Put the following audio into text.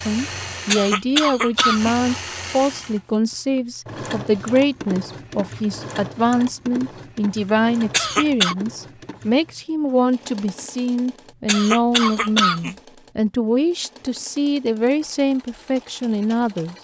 The idea which a man falsely conceives of the greatness of his advancement in divine experience, makes him want to be seen and known of men, and to wish to see the very same perfection in others.